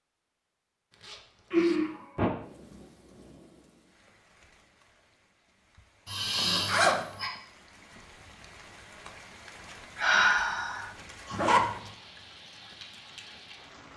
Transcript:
(no speech)